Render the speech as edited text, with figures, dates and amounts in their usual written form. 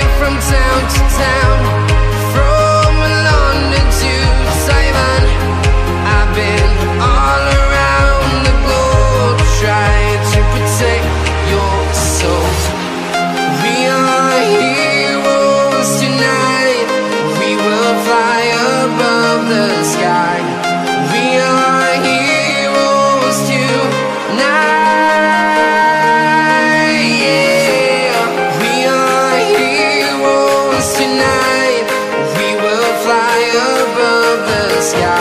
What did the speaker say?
From town to town, from London to Taiwan, I've been all around the globe trying to protect your soul. We are heroes tonight, we will fly above the sky. We are heroes tonight, yeah. We are heroes tonight, we will fly above the sky.